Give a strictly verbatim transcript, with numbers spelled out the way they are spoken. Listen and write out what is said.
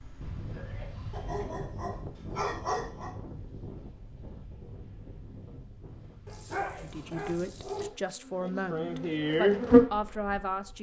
Did you do it just for a moment? Right here. But after I've asked you